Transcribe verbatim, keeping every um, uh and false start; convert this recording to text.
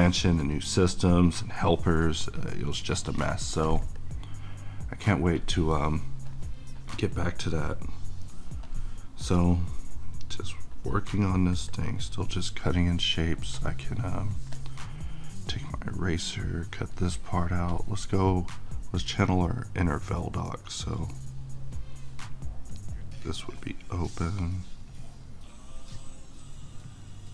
expansion and new systems and helpers. Uh, it was just a mess. So I can't wait to um, get back to that. So just working on this thing, still just cutting in shapes. I can um, take my eraser, cut this part out. Let's go, let's channel our inner Veldoc. So this would be open.